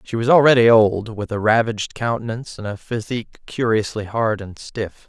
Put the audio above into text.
She was already old, with a ravaged countenance and a physique curiously hard and stiff.